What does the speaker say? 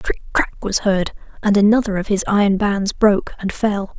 Crick-crack was heard, and another of his iron bands broke and fell.